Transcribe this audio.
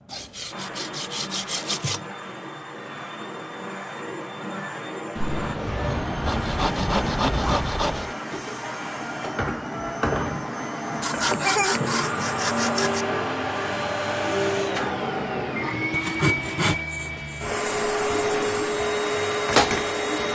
(no speech)